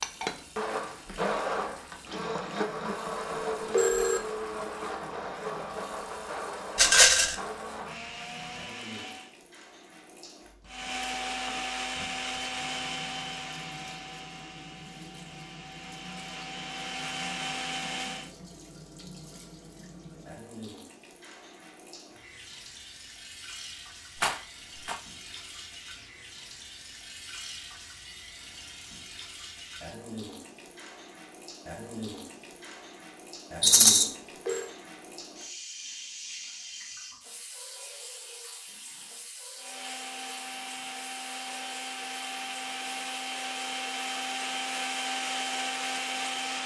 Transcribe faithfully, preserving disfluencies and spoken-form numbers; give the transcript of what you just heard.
(no speech)